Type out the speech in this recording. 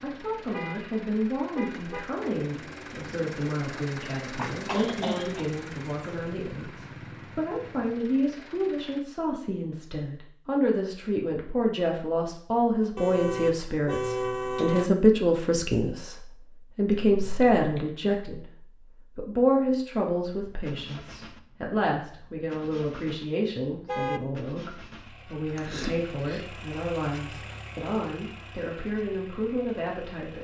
"I thought the lark had been walled and cunning," observed the mild green Caterpillar, once more beginning to walk around the oats, "but I find that he is foolish and saucy instead." Under this treatment poor Geoff lost all his buoyancy of spirits and his habitual friskiness, and became sad and dejected, but bore his troubles with patience. "At last we get a little appreciation," said the Old Oak, "but we have to pay for it with our lives." Anon there appeared an improvement of appetite that